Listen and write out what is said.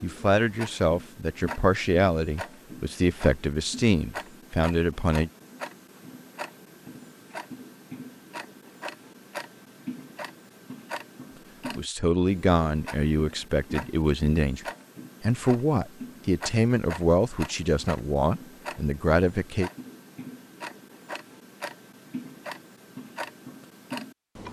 You flattered yourself that your partiality was the effect of esteem, founded upon a was totally gone ere you expected it was in danger. And for what? The attainment of wealth which she does not want, and the gratification